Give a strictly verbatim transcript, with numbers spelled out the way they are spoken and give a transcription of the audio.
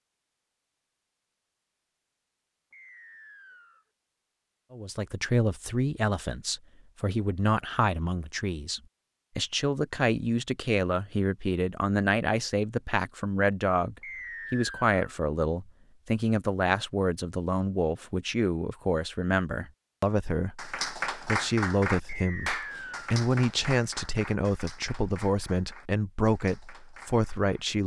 was like the trail of three elephants, for he would not hide among the trees. "Eschil the kite used a Kayla," he repeated, "on the night I saved the pack from Red Dog." He was quiet for a little, thinking of the last words of the lone wolf, which you, of course, remember. "Loveth her, but she loatheth him. And when he chanced to take an oath of triple divorcement, and broke it, forthright she